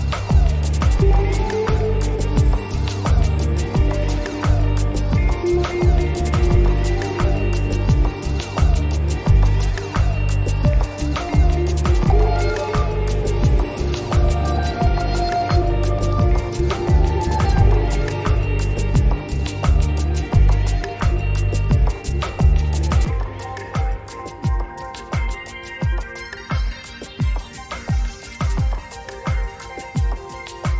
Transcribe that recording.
(no speech)